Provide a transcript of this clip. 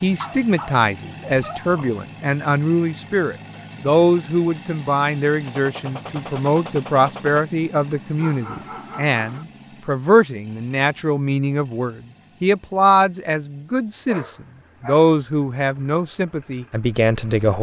He stigmatizes as turbulent and unruly spirits those who would combine their exertions to promote the prosperity of the community, and, perverting the natural meaning of words, he applauds as good citizens those who have no sympathy and began to dig a hole.